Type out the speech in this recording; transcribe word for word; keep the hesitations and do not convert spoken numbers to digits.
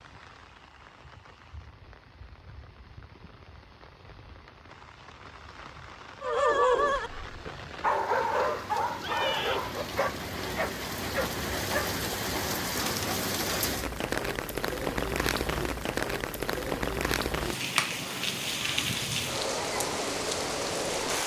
(no speech)